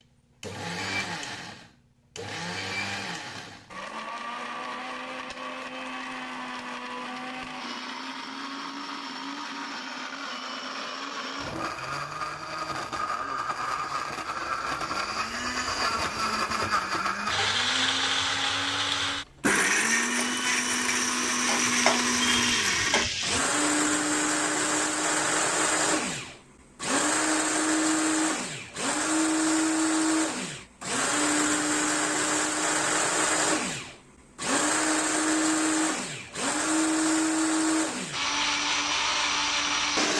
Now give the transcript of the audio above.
(no speech)